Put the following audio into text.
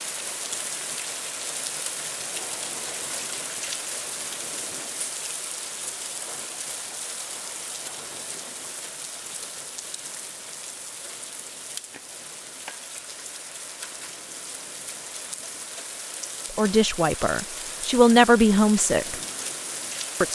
Or dish wiper. She will never be homesick.